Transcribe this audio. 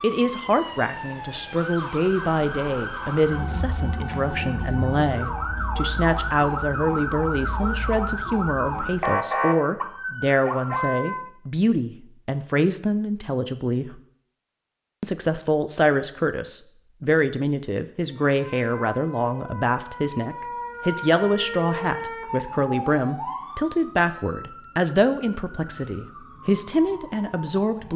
It is heart-racking to struggle day by day amid incessant interruption and melee, to snatch out of the hurly-burly some shreds of humor or pathos, or, dare one say, beauty, and phrase them intelligibly. Successful Cyrus Curtis, very diminutive, his gray hair rather long abaft his neck, his yellowish straw hat, with curly brim, tilted backward, as though in perplexity, his timid and absorbed